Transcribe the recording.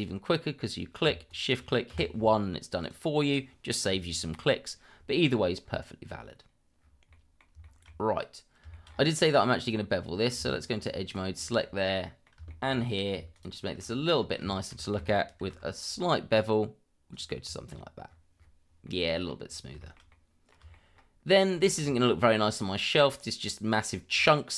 even quicker because you click, shift click, hit 1 and it's done it for you. Just saves you some clicks, but either way is perfectly valid. Right, I did say that I'm actually going to bevel this, so let's go into edge mode, select there and here, and just make this a little bit nicer to look at with a slight bevel. We'll just go to something like that. Yeah, a little bit smoother. Then this isn't going to look very nice on my shelf. It's just massive chunks